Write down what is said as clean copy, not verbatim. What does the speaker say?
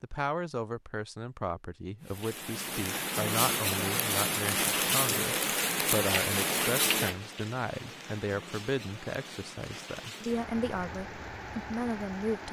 The powers over person and property, of which we speak, are not only not granted to Congress, but are in express terms denied, and they are forbidden to exercise them. Dia and the arbor, and none of them moved to